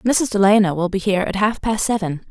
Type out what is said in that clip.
Mrs. Delano will be here at 7:30.